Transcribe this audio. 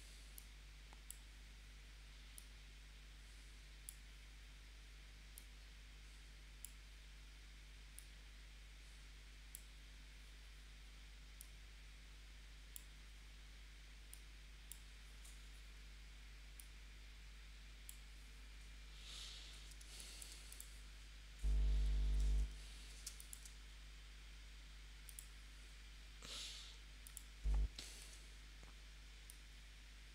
(no speech)